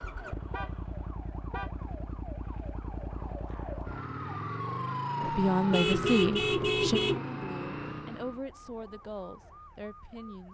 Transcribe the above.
Beyond lay the sea, shaped in blue, and over it soared the gulls, their pinions